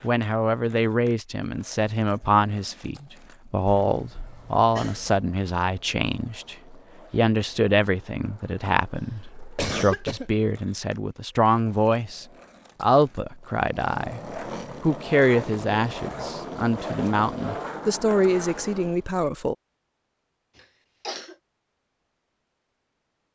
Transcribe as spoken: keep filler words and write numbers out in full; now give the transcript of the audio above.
When, however, they raised him and set him upon his feet, behold, all on a sudden his eye changed. He understood everything that had happened. He stroked his beard and said with a strong voice: "Alpa," cried I, "who carrieth his ashes unto the mountain?" The story is exceedingly powerful.